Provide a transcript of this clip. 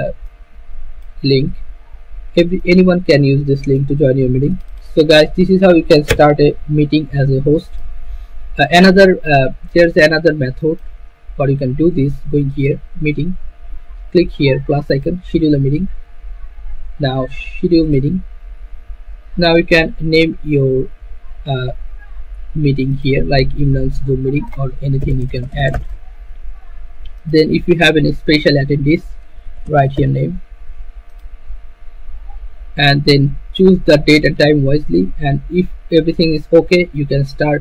link. Anyone can use this link to join your meeting. So guys, this is how you can start a meeting as a host. There's another method what you can do this. Going here, meeting, click here plus icon, schedule a meeting. Now schedule meeting. Now you can name your meeting here, like Imran's Zoom meeting or anything you can add. Then if you have any special attendees, write your name and then choose the date and time wisely, and if everything is okay, you can start